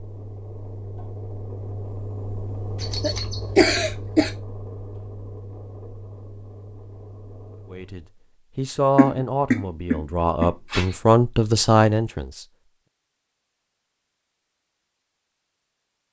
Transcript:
Waited. He saw an automobile draw up in front of the side entrance.